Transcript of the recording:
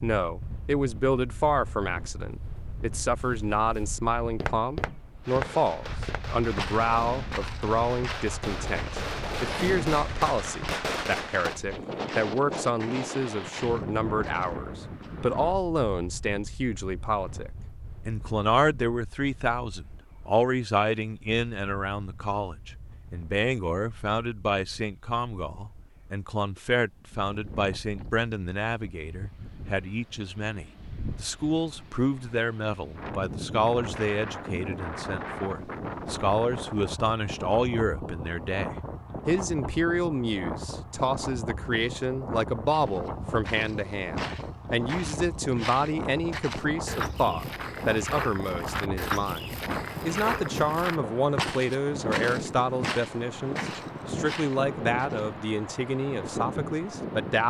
No, it was builded far from accident. It suffers not in smiling pomp, nor falls under the brow of thralling discontent. It fears not policy, that heretic, that works on leases of short-numbered hours, but all alone stands hugely politic. In Clonard there were 3,000, all residing in and around the college. In Bangor, founded by St. Comgall, and Clonfert, founded by St. Brendan the Navigator, had each as many. The schools proved their mettle by the scholars they educated and sent forth, scholars who astonished all Europe in their day. His imperial muse tosses the creation like a bauble from hand to hand, and uses it to embody any caprice of thought that is uppermost in his mind. Is not the charm of one of Plato's or Aristotle's definitions strictly like that of the Antigone of Sophocles, but